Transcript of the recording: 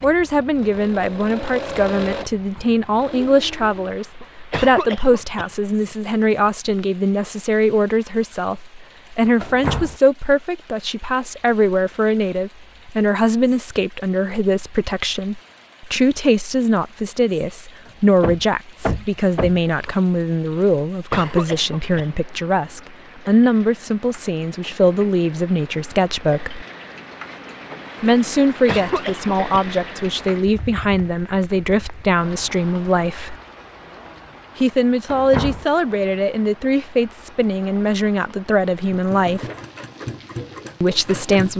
Orders had been given by Bonaparte's government to detain all English travelers, but at the post houses Mrs. Henry Austen gave the necessary orders herself, and her French was so perfect that she passed everywhere for a native, and her husband escaped under this protection. True taste is not fastidious, nor rejects, because they may not come within the rule of composition pure and picturesque, unnumbered simple scenes which fill the leaves of nature's sketchbook. Men soon forget the small objects which they leave behind them as they drift down the stream of life. Heathen mythology celebrated it in the 3 fates spinning and measuring out the thread of human life, which the stamps